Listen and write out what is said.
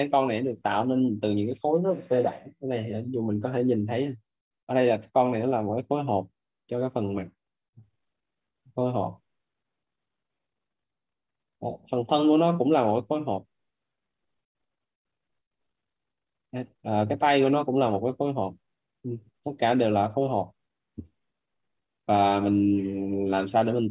Cái con này được tạo nên từ những cái khối rất là cơ bản. Cái này dù mình có thể nhìn thấy ở đây là con này nó là một cái khối hộp cho cái phần mặt, khối hộp. Phần thân của nó cũng là một cái khối hộp. Cái tay của nó cũng là một cái khối hộp. Tất cả đều là khối hộp. Và mình làm sao để mình